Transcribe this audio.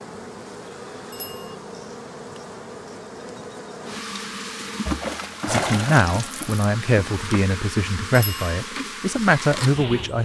Now, when I am careful to be in a position to gratify it, it's a matter over which I